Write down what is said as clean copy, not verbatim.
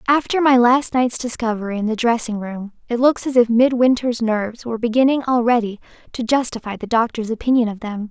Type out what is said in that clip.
After my last night's discovery in the dressing room, it looks as if Midwinter's nerves were beginning already to justify the doctor's opinion of them.